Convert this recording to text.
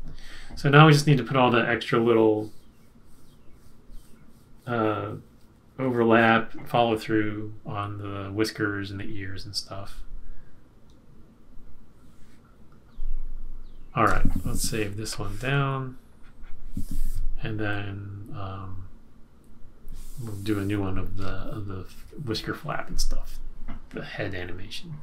So now we just need to put all the extra little overlap, follow through on the whiskers and the ears and stuff. All right, let's save this one down, and then we'll do a new one of the whisker flap and stuff, the head animation.